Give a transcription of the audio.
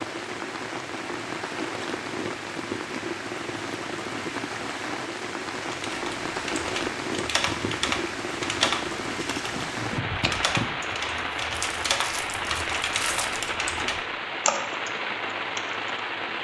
(no speech)